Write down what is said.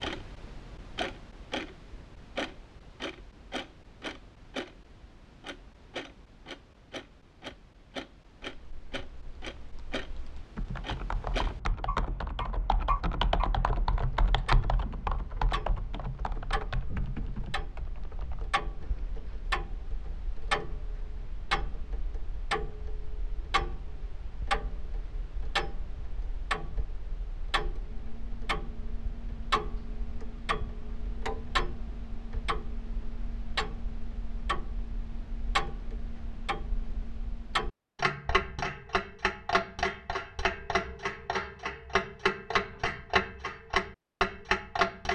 (no speech)